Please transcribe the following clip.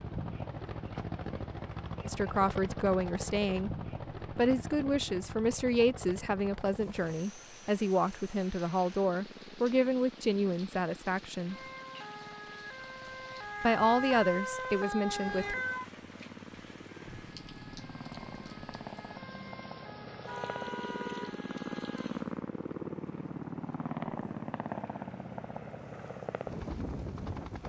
Mr. Crawford's going or staying, but his good wishes for Mr. Yates's having a pleasant journey, as he walked with him to the hall door, were given with genuine satisfaction. By all the others, it was mentioned with